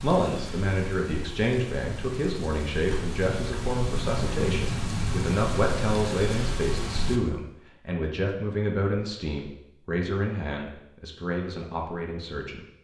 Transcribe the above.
Mullins, the manager of the Exchange Bank, took his morning shave from Jeff as a form of resuscitation, with enough wet towels laid in his face to stew him, and with Jeff moving about in the steam, razor in hand, as grave as an operating surgeon.